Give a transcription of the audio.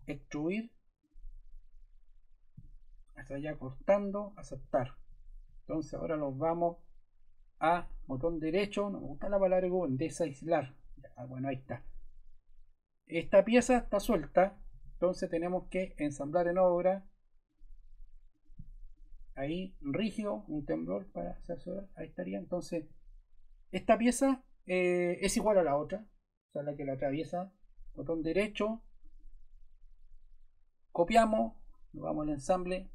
extruir, hasta allá cortando, aceptar. Entonces ahora nos vamos a botón derecho, no me gusta la palabra desaislar. Bueno, ahí está. Esta pieza está suelta, entonces tenemos que ensamblar en obra. Ahí rígido, un temblor para asesorar, ahí estaría. Entonces esta pieza es igual a la otra, o sea, la que la atraviesa. Botón derecho, copiamos, nos vamos al ensamble,